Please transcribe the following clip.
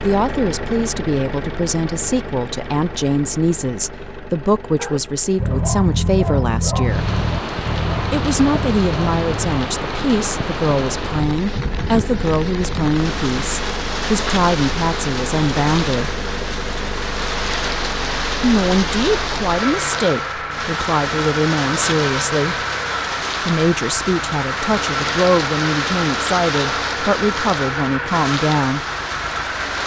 The author is pleased to be able to present a sequel to Aunt Jane's Nieces, the book which was received with so much favor last year. It was not that he admired so much the piece the girl was playing, as the girl who was playing the piece. His pride in Patsy was unbounded. "No, indeed, quite a mistake," replied the little man seriously. The Major's speech had a touch of the brogue when he became excited, but recovered when he calmed down.